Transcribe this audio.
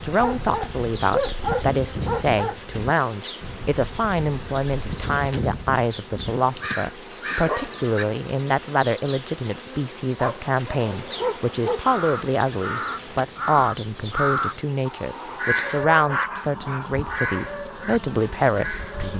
To roam thoughtfully about, that is to say, to lounge, is a fine employment of time in the eyes of the philosopher, particularly in that rather illegitimate species of campaign, which is tolerably ugly, but odd and composed of two natures, which surrounds certain great cities, notably Paris,